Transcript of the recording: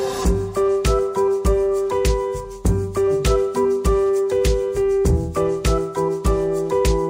(no speech)